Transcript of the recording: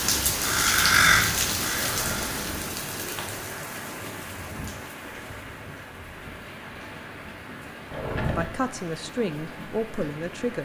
by cutting a string or pulling the trigger.